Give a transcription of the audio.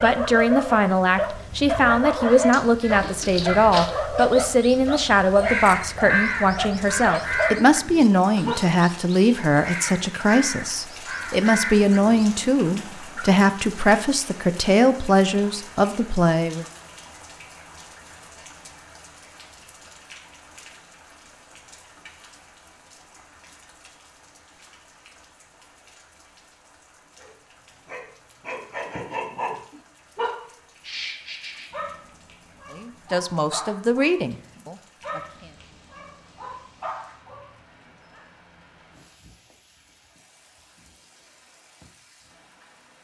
But during the final act, she found that he was not looking at the stage at all, but was sitting in the shadow of the box curtain watching herself. It must be annoying to have to leave her at such a crisis. It must be annoying, too, to have to preface the curtailed pleasures of the play with does most of the reading.